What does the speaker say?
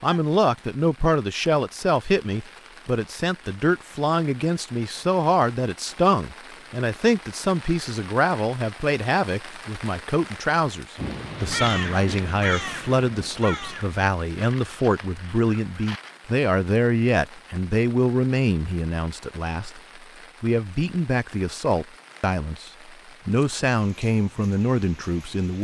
I'm in luck that no part of the shell itself hit me, but it sent the dirt flying against me so hard that it stung, and I think that some pieces of gravel have played havoc with my coat and trousers. The sun, rising higher, flooded the slopes, the valley, and the fort with brilliant beams. "They are there yet, and they will remain," he announced at last. "We have beaten back the assault." Silence. No sound came from the northern troops in the